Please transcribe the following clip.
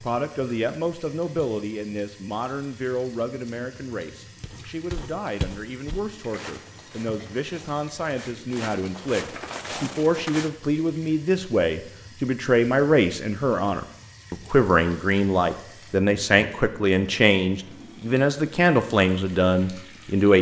Product of the utmost of nobility in this modern, virile, rugged American race, she would have died under even worse torture than those vicious Han scientists knew how to inflict, before she would have pleaded with me this way to betray my race and her honor. Quivering green light, then they sank quickly and changed, even as the candle flames had done, into a